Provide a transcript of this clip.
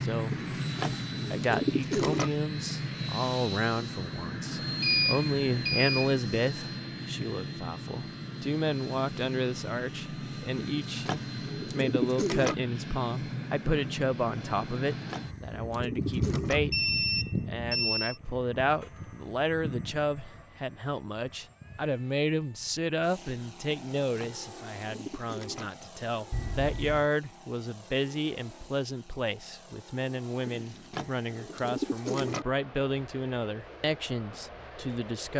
So, I got encomiums all around for once. Only Aunt Elizabeth, she looked thoughtful. 2 men walked under this arch, and each made a little cut in his palm. I put a chub on top of it that I wanted to keep for bait, and when I pulled it out, the letter of the chub hadn't helped much. I'd have made him sit up and take notice if I hadn't promised not to tell. That yard was a busy and pleasant place, with men and women running across from one bright building to another. Connections to the discovery